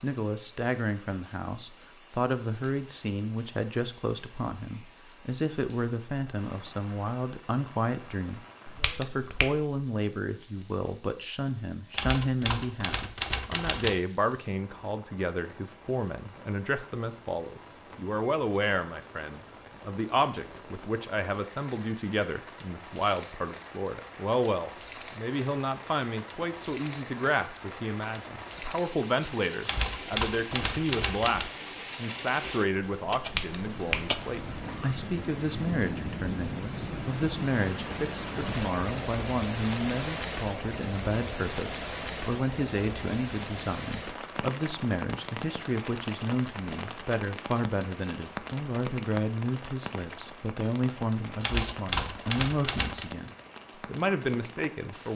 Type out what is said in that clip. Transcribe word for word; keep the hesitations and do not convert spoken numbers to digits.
Nicholas, staggering from the house, thought of the hurried scene which had just closed upon him, as if it were the phantom of some wild, unquiet dream. Suffer toil and labour if you will, but shun him, shun him and be happy. On that day Barbicane called together his foremen and addressed them as follows. You are well aware, my friends, of the object with which I have assembled you together in this wild part of Florida. Well, well, maybe he'll not find me quite so easy to grasp as he imagined. Powerful ventilators added their continuous blasts and saturated with oxygen the glowing plates. I speak of this marriage, returned Nicholas, of this marriage fixed for tomorrow by one who never faltered in a bad purpose, or lent his aid to any good design. Of this marriage, the history of which is known to me, better, far better than it is. Old Arthur Grad moved his lips, but they only formed an ugly smile, and were motionless again. It might have been mistaken for